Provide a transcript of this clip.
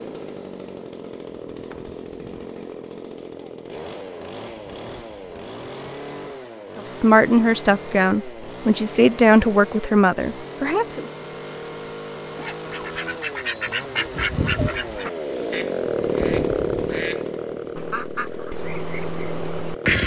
Smart in her stuffed gown when she sat down to work with her mother. Perhaps it